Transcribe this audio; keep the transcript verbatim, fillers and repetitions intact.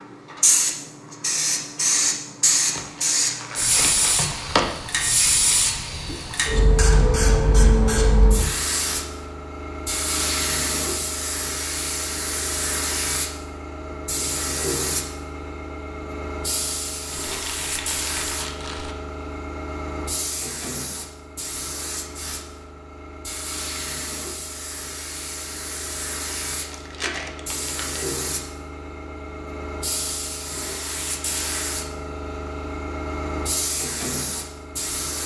(no speech)